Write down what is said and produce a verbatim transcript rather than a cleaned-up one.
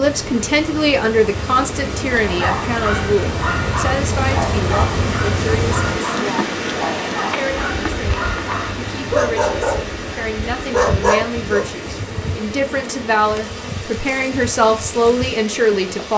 lives contentedly under the constant tyranny of Kano's rule, satisfied to be wealthy, luxurious, and slothful, carrying on trade to keep her riches, caring nothing for the manly virtues, indifferent to valor, preparing herself slowly and surely to fall